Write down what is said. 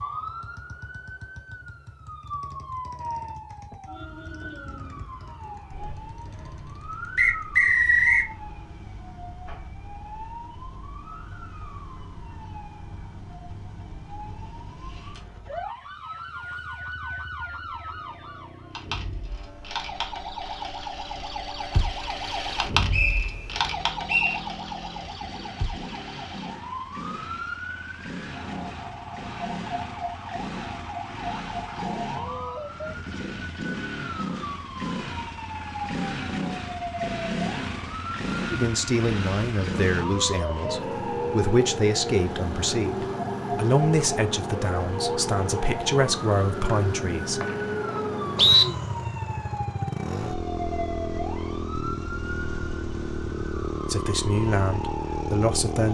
In stealing 9 of their loose animals, with which they escaped unperceived. Along this edge of the downs stands a picturesque row of pine trees. Of this new land, the loss of their